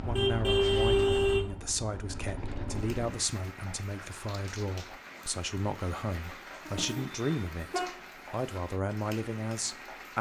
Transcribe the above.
One narrow wide opening at the side was kept to lead out the smoke and to make the fire draw. So I shall not go home. I shouldn't dream of it. I'd rather earn my living as